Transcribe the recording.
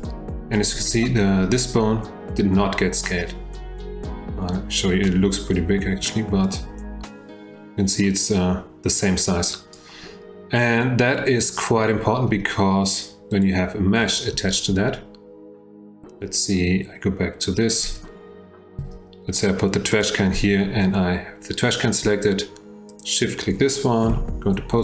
And as you can see, this bone did not get scaled. I'll show you, it looks pretty big actually, but you can see it's the same size. And that is quite important because when you have a mesh attached to that, let's see, I go back to this. Let's say I put the trash can here and I have the trash can selected. Shift click this one, go to post